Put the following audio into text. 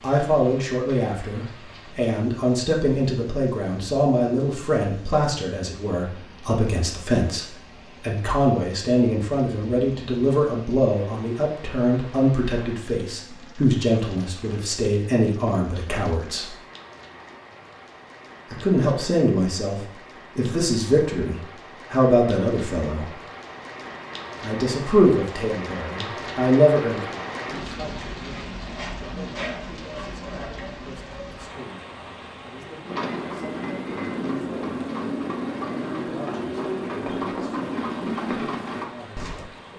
I followed shortly after, and, on stepping into the playground, saw my little friend plastered, as it were, up against the fence, and Conway standing in front of him ready to deliver a blow on the upturned, unprotected face, whose gentleness would have stayed any arm but a coward's. I couldn't help saying to myself, if this is victory, how about that other fellow? I disapprove of tale-bearing. I never